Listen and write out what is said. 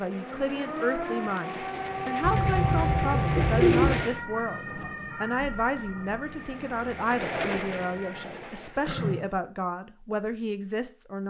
Euclidean earthly mind, and how can I solve problems that are not of this world? And I advise you never to think about it either, my dear Alyosha, especially about God, whether he exists or not.